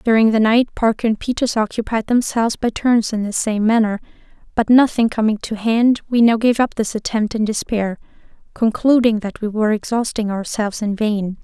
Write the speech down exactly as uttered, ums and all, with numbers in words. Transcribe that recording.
During the night, Parker and Peters occupied themselves by turns in the same manner, but nothing coming to hand, we now gave up this attempt in despair, concluding that we were exhausting ourselves in vain.